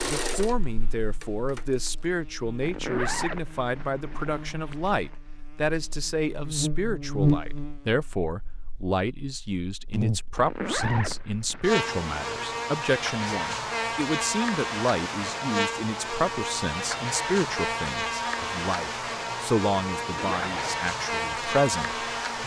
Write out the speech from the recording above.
The forming, therefore, of this spiritual nature is signified by the production of light, that is to say, of spiritual light. Therefore, light is used in its proper sense in spiritual matters. Objection 1. It would seem that light is used in its proper sense in spiritual things, light, so long as the body is actually present.